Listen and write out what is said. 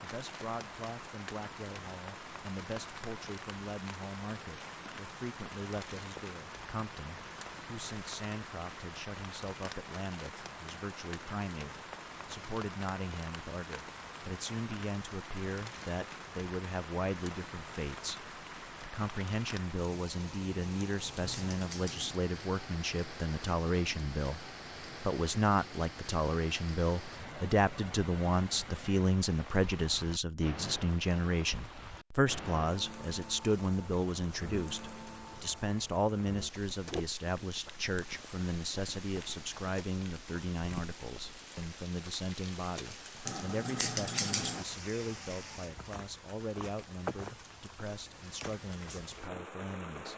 the best broadcloth from Blackwell Hall, and the best poultry from Leadenhall Market were frequently left at his door. Compton, who since Sancroft had shut himself up at Lambeth was virtually primate, supported Nottingham with ardour, but it soon began to appear that they would have widely different fates. The Comprehension Bill was indeed a neater specimen of legislative workmanship than the Toleration Bill, but was not, like the Toleration Bill, adapted to the wants, the feelings, and the prejudices of the existing generation. First clause, as it stood when the bill was introduced, dispensed all the ministers of the established church from the necessity of subscribing the 39 Articles, and from the dissenting body, and every defection must be severely felt by a class already outnumbered, depressed, and struggling against powerful enemies.